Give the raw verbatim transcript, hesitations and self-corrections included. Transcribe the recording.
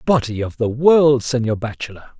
body of the world, Senor Bachelor.